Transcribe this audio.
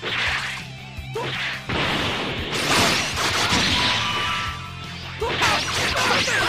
(no speech)